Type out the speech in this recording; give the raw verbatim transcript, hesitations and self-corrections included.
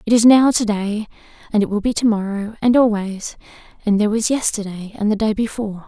It is now today, and it will be tomorrow, and always, and there was yesterday and the day before.